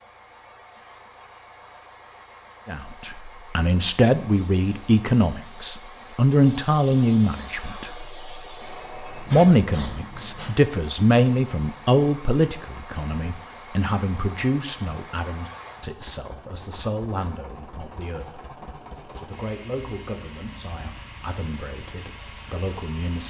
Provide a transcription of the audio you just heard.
And instead we read economics under entirely new management. Modern economics differs mainly from old political economy in having produced no Adam itself as the sole landowner of the earth. With the great local governments I have adumbrated, the local municipalities,